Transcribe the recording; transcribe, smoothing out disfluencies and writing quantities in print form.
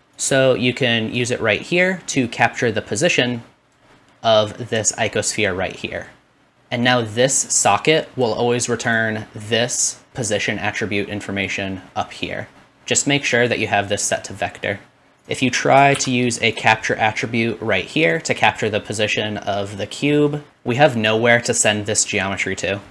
So you can use it right here to capture the position of this icosphere right here. And now this socket will always return this position attribute information up here. Just make sure that you have this set to vector. If you try to use a capture attribute right here to capture the position of the cube, we have nowhere to send this geometry to.